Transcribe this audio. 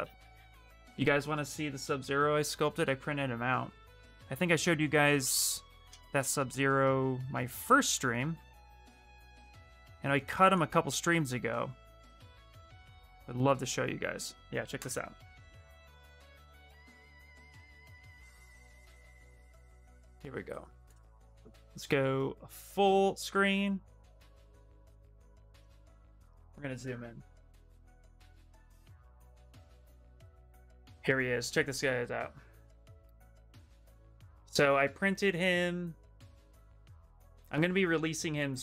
You guys want to see the Sub-Zero I sculpted? I printed him out. I think I showed you guys that Sub-Zero my first stream. And I cut him a couple streams ago. I'd love to show you guys. Yeah, check this out. Here we go. Let's go full screen. We're gonna zoom in. Here he is. Check this guy out. So I printed him. I'm gonna be releasing him